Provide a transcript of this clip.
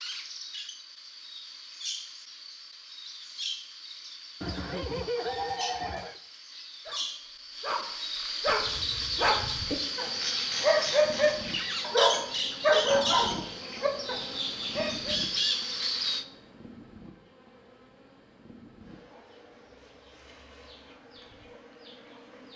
(no speech)